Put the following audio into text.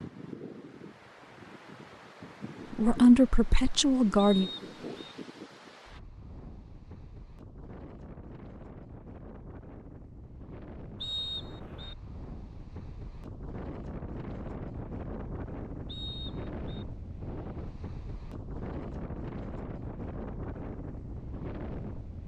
We're under perpetual guardian.